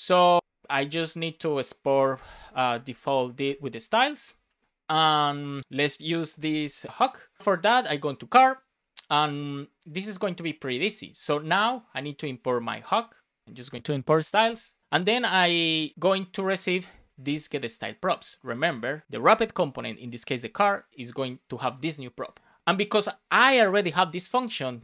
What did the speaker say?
So I just need to export default with the styles. And let's use this hook. For that, I go into car, and this is going to be pretty easy. So now I need to import my hook. I'm just going to import styles, and then I going to receive this get style props. Remember, the wrapped component, in this case the car, is going to have this new prop. And because I already have this function